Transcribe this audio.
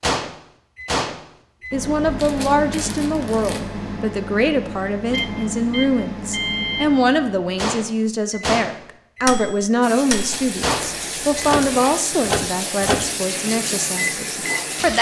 is one of the largest in the world, but the greater part of it is in ruins, and one of the wings is used as a barrack. Albert was not only studious, but fond of all sorts of athletic sports and exercises.